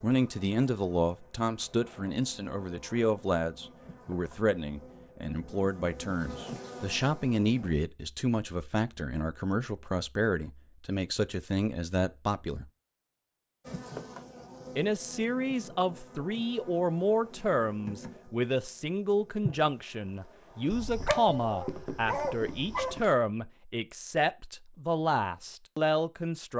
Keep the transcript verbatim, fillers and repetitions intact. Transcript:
Running to the end of the loft, Tom stood for an instant over the trio of lads who were threatening and implored by turns. The shopping inebriate is too much of a factor in our commercial prosperity to make such a thing as that popular. In a series of three or more terms with a single conjunction, use a comma after each term except the last. Parallel construction.